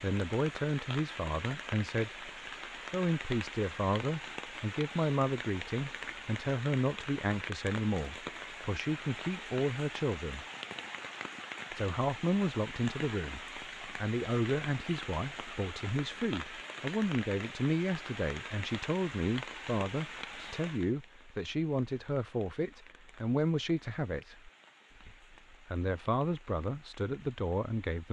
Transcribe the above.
Then the boy turned to his father and said, "Go in peace, dear father, and give my mother greeting, and tell her not to be anxious any more, for she can keep all her children." So Halfman was locked into the room, and the ogre and his wife brought him his food. "A woman gave it to me yesterday, and she told me, father, to tell you that she wanted her forfeit, and when was she to have it?" And their father's brother stood at the door and gave them